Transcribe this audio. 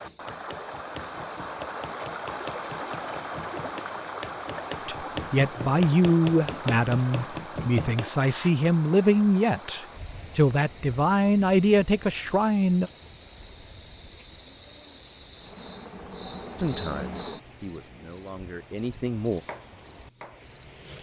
Yet by you, madam, methinks I see him living yet, till that divine idea take a shrine. Time he was no longer anything more